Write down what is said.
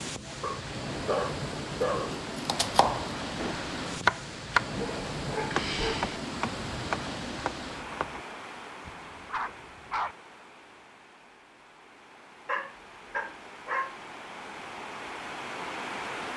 (no speech)